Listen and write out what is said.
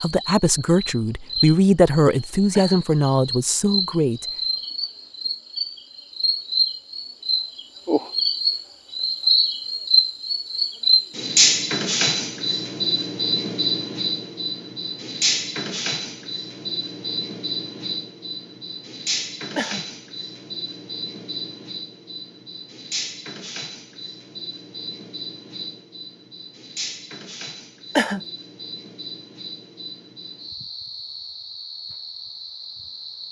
Of the Abbess Gertrude, we read that her enthusiasm for knowledge was so great.